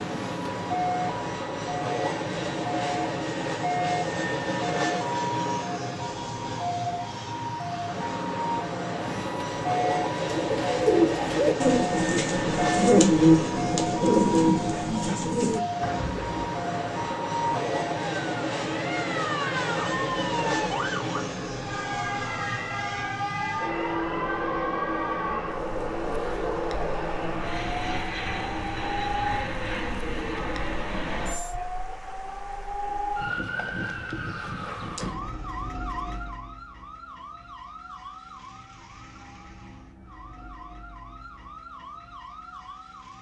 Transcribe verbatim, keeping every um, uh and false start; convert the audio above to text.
(no speech)